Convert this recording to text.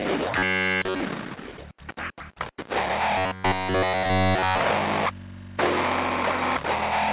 (no speech)